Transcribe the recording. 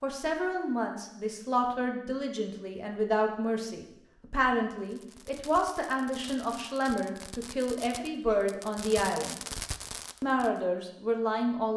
For several months they slaughtered diligently and without mercy. Apparently, it was the ambition of Schlemmer to kill every bird on the island. Marauders were lying all